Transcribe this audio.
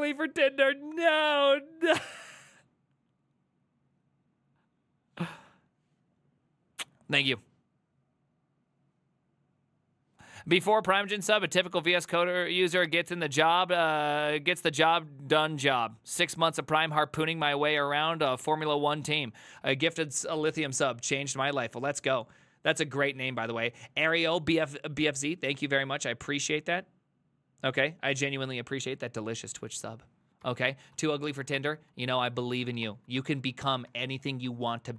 Wait for Tinder. No. Thank you. Before Primogen sub, a typical VS Code user gets the job done job. 6 months of Prime harpooning my way around a Formula 1 team. I gifted a Lithium sub. Changed my life. Well, let's go. That's a great name, by the way. Ariel BFZ, thank you very much. I appreciate that. Okay, I genuinely appreciate that delicious Twitch sub. Okay, Too Ugly for Tinder. You know, I believe in you. You can become anything you want to